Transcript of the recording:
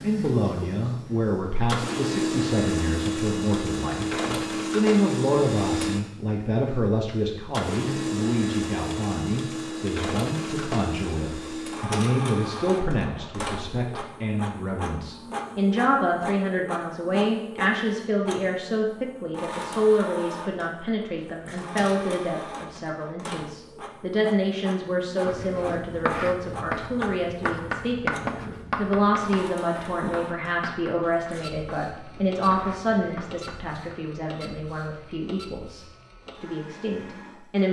In Bologna, where we're past the 67 years of her mortal life, the name of Laura Bassi, like that of her illustrious colleague, Luigi Galvani, is one to conjure with, a name that is still pronounced with respect and reverence. In Java, 300 miles away, ashes filled the air so thickly that the solar rays could not penetrate them and fell to the depth of several inches. The detonations were so similar to the reports of artillery as to be mistaken for them. The velocity of the mud torrent may perhaps be overestimated, but in its awful suddenness, this catastrophe was evidently one with few equals. To be extinct.